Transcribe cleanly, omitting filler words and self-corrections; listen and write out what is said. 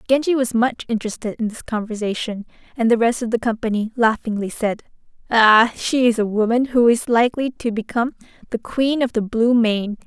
Genji was much interested in this conversation, and the rest of the company laughingly said, "Ah, she is a woman who is likely to become the queen of the Blue Main